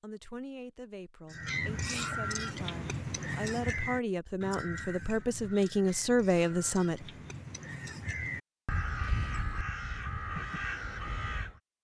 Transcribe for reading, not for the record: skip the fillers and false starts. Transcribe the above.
On the 28th of April, 1875, I led a party up the mountain for the purpose of making a survey of the summit.